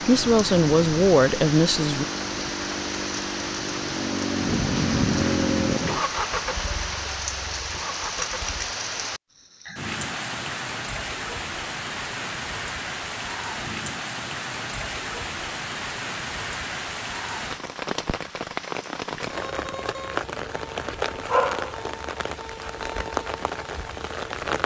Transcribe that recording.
Miss Wilson was ward of Mrs.